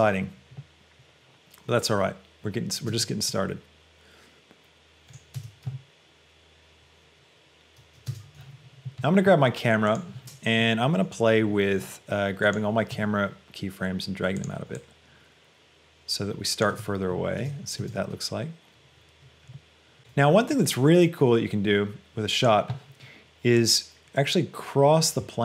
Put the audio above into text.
But that's all right. We're just getting started. I'm gonna grab my camera and I'm gonna play with grabbing all my camera keyframes and dragging them out a bit so that we start further away and see what that looks like. Now, one thing that's really cool that you can do with a shot is actually cross the plane